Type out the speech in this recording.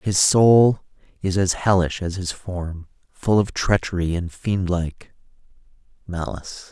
His soul is as hellish as his form, full of treachery and fiend-like malice.